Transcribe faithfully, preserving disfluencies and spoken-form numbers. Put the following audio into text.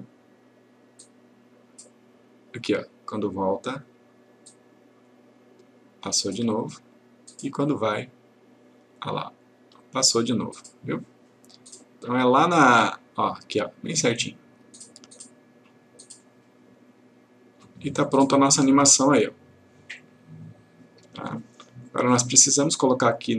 Aqui, ó, quando volta, passou de novo. E quando vai, olha lá, passou de novo, viu? Então é lá na, ó, aqui, ó, bem certinho. E tá pronta a nossa animação aí, ó. Tá? Agora nós precisamos colocar aqui